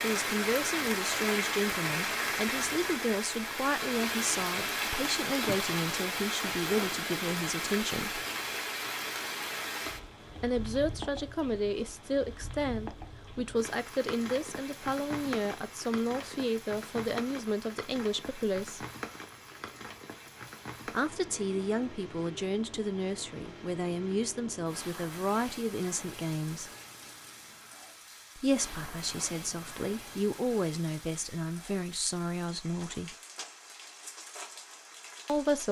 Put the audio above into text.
He is conversing with a strange gentleman, and his little girl stood quietly at his side, patiently waiting until he should be ready to give her his attention. An absurd tragicomedy is still extant, which was acted in this and the following year at some low theatre for the amusement of the English populace. After tea, the young people adjourned to the nursery, where they amused themselves with a variety of innocent games. "Yes, Papa," she said softly, "you always know best, and I'm very sorry I was naughty." All